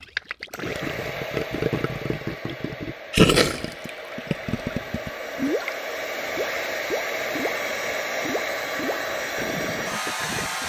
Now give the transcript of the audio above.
(no speech)